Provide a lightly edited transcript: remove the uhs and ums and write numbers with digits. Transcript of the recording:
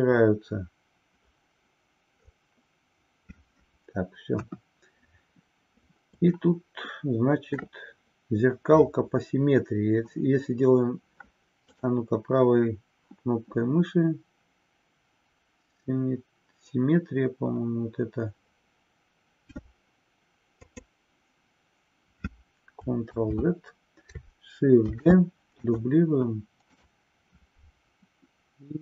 Собираются. Так, все. И тут, значит, зеркалка по симметрии. Если делаем, а ну-ка, правой кнопкой мыши, симметрия, по-моему, вот это. Ctrl-Z, Shift-D, дублируем.